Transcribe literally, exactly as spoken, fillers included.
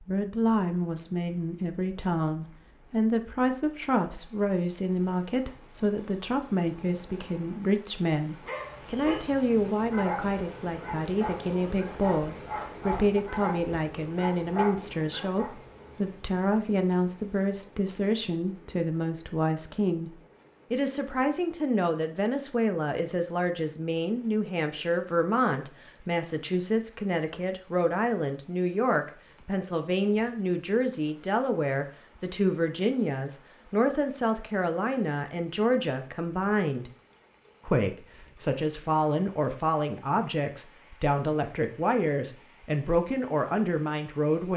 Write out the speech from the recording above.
Red lime was made in every town, and the price of traps rose in the market so that the trap makers became rich men. "Can I tell you why my kite is like Buddy the guinea pig boy?" repeated Tommy like a man in a minstrel show. With terror he announced the bird's desertion to the most wise king. "It is surprising to know that Venezuela is as large as Maine, New Hampshire, Vermont, Massachusetts, Connecticut, Rhode Island, New York, Pennsylvania, New Jersey, Delaware, the two Virginias, North and South Carolina, and Georgia combined." "Quick, such as fallen or falling objects, downed electric wires, and broken or undermined roadways."